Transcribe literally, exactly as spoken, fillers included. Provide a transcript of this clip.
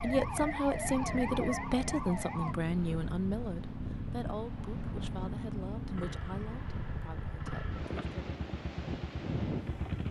and yet somehow it seemed to me that it was better than something brand new and unmellowed. That old book which Father had loved and which I loved, Private Hotel.